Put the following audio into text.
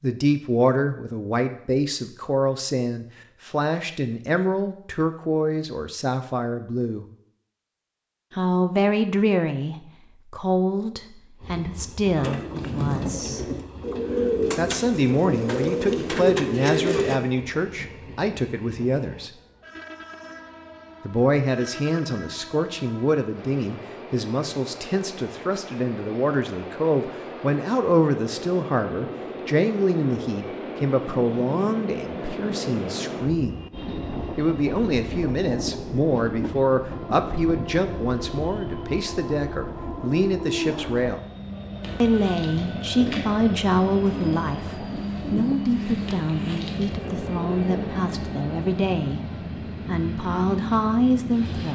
The deep water, with a white base of coral sand, flashed in emerald, turquoise, or sapphire blue. How very dreary, cold, and still it was. That Sunday morning, when you took the pledge at Nazareth Avenue Church, I took it with the others. The boy had his hands on the scorching wood of the dinghy, his muscles tense to thrust it into the waters of the cove, when out over the still harbor, jangling in the heat, came a prolonged and piercing scream. It would be only a few minutes more before up he would jump once more to pace the deck or lean at the ship's rail. They lay cheek by jowl with life, no deeper down than the feet of the throng that passed there every day, and piled high as their thrones.